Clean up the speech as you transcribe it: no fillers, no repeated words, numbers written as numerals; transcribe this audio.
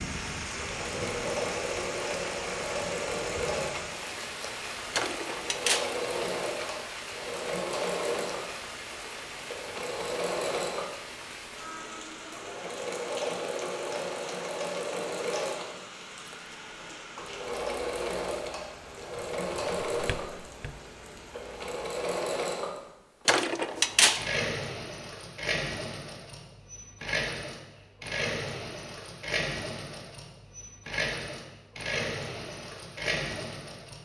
(no speech)